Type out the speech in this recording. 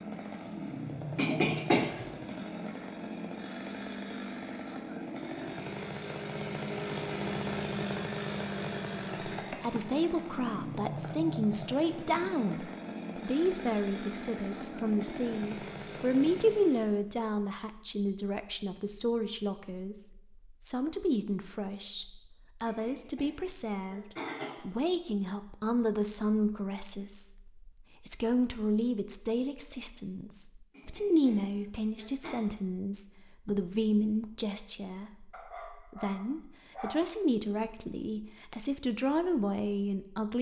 A disabled craft that's sinking straight down. These various exhibits from the sea were immediately lowered down the hatch in the direction of the storage lockers, some to be eaten fresh, others to be preserved, waking up under the sun caresses. It's going to relieve its daily existence. Captain Nemo finished his sentence with a vehement gesture. Then, addressing me directly, as if to drive away an ugly